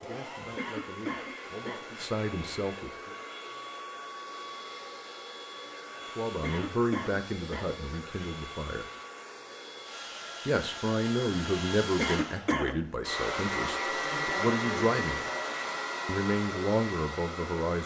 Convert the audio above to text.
Jack did not let them in, only inside himself with Quabbano hurried back into the hut and rekindled the fire. Yes, for I know you have never been actuated by self-interest. But what are you driving at? He remained longer above the horizon.